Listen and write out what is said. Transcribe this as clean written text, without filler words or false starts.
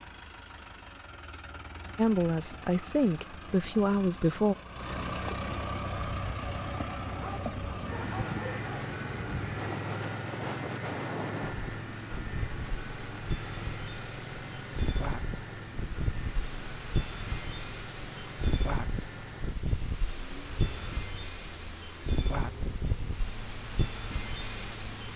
Ambulance, I think, a few hours before.